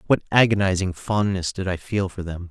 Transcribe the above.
What agonizing fondness did I feel for them.